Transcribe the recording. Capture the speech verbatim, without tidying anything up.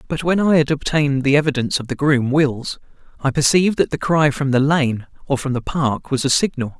But when I had obtained the evidence of the groom, Wills, I perceived that the cry from the lane or from the park was a signal,